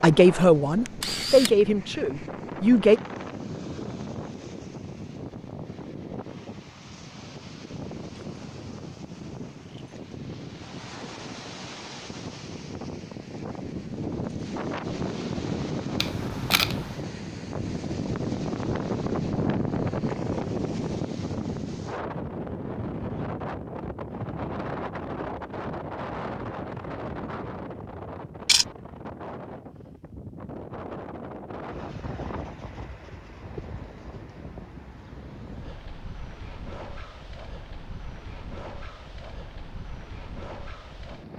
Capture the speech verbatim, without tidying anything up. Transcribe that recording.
I gave her one. They gave him two. You gave...